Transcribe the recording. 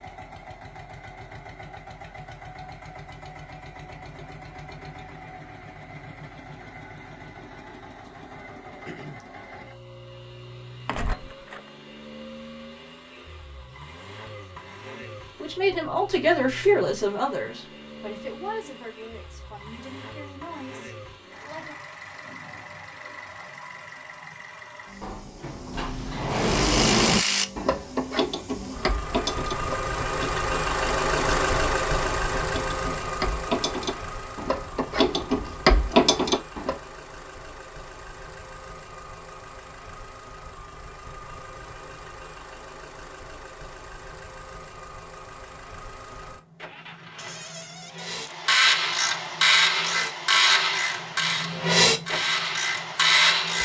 Which made him altogether fearless of others. But if it was a burger, it's funny you didn't hear any noise. Like a...